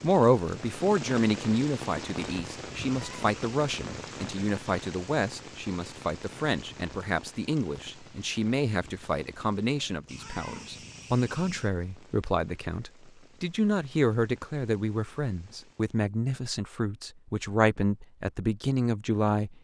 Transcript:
Moreover, before Germany can unify to the east, she must fight the Russian, and to unify to the west, she must fight the French, and perhaps the English, and she may have to fight a combination of these powers. On the contrary, replied the Count, did you not hear her declare that we were friends, with magnificent fruits, which ripened at the beginning of July